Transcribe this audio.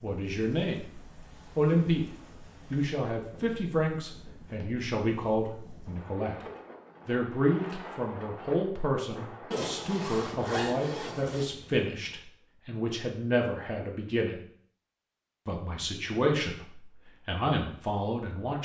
What is your name? Olympie. You shall have 50 francs, and you shall be called Nicolette. There breathed from her whole person the stupor of a life that was finished, and which had never had a beginning. But my situation, and I am followed and watched